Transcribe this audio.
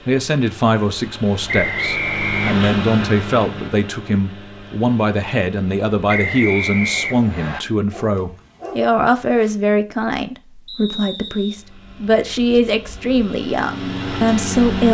They ascended 5 or 6 more steps, and then Dante felt that they took him one by the head and the other by the heels and swung him to and fro. "Your offer is very kind," replied the priest, "but she is extremely young. I am so ill